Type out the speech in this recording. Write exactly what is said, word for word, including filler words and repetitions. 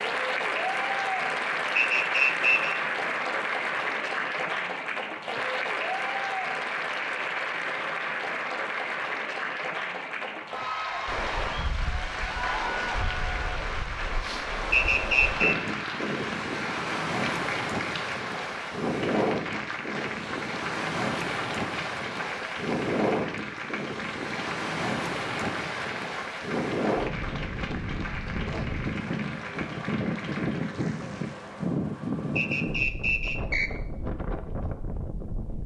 (no speech)